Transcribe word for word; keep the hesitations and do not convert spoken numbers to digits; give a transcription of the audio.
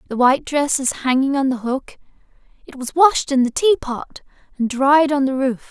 The white dress is hanging on the hook. It was washed in the teapot and dried on the roof.